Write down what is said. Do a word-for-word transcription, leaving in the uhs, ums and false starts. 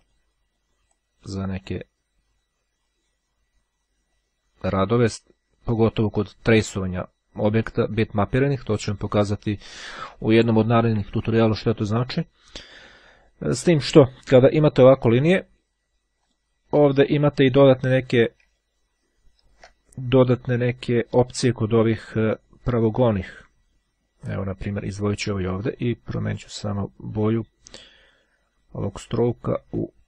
za neke radove, pogotovo kod trejsovanja objekta bitmapiranih, to ćemo pokazati u jednom od narednih tutoriala što to znači. S tim što, kada imate ovako linije, ovdje imate i dodatne neke dodatne neke opcije kod ovih pravogonih. Evo, na primjer, izdvojit ću ovo ovdje i promenit ću samo boju ovog stroka u